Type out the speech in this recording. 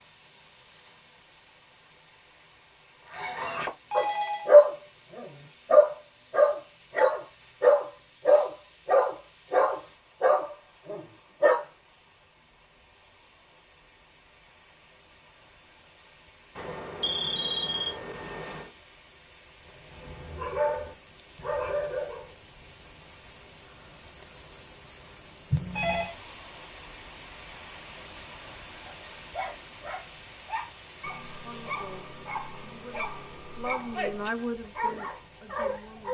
Honestly, you wouldn't love me and I would have been a good woman.